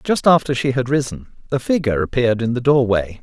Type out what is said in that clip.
Just after she had risen, a figure appeared in the doorway.